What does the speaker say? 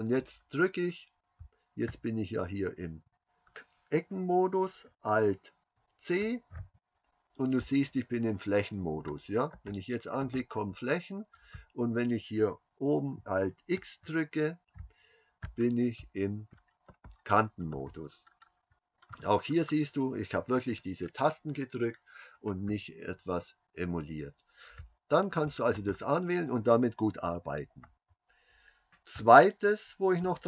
Und jetzt drücke ich, jetzt bin ich ja hier im Eckenmodus, Alt C, und du siehst, ich bin im Flächenmodus. Ja? Wenn ich jetzt anklicke, kommen Flächen, und wenn ich hier oben Alt X drücke, bin ich im Kantenmodus. Auch hier siehst du, ich habe wirklich diese Tasten gedrückt und nicht etwas emuliert. Dann kannst du also das anwählen und damit gut arbeiten. Zweites, wo ich noch